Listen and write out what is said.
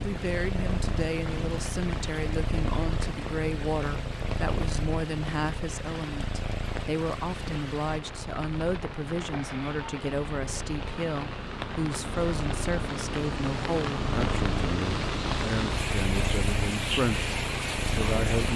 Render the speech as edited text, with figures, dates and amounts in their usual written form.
We buried him today in a little cemetery looking onto the gray water that was more than half his element. They were often obliged to unload the provisions in order to get over a steep hill whose frozen surface gave no hold. Actually, I understand this everything in French, but I have